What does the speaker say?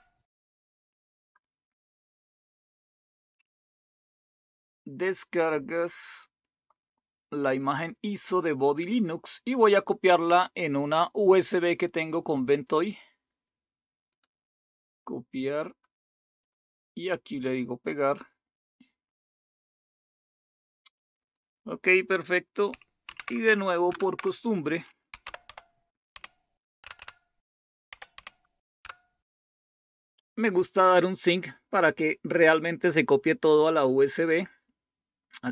Descargas la imagen ISO de Body Linux y voy a copiarla en una USB que tengo con Ventoy. Copiar y aquí le digo pegar. Ok, perfecto. Y de nuevo, por costumbre, me gusta dar un sync para que realmente se copie todo a la USB.